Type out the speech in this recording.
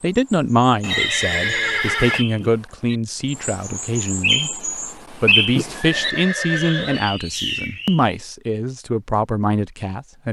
They did not mind, they said, his taking a good clean sea trout occasionally. But the beast fished in season and out of season. Mice is, to a proper-minded cat,